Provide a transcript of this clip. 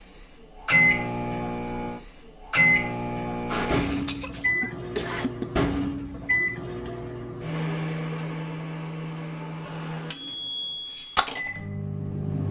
(no speech)